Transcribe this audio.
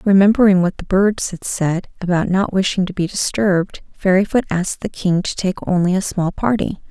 Remembering what the birds had said about not wishing to be disturbed, Fairyfoot asked the king to take only a small party.